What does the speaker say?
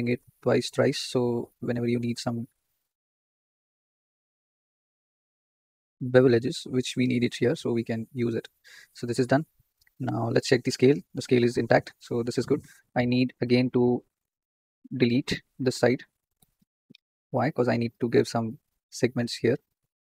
it twice, thrice. So whenever you need some bevel edges, which we need it here, so we can use it. So this is done. Now let's check the scale. The scale is intact, so this is good. I need again to delete this side. Why? Because I need to give some segments here.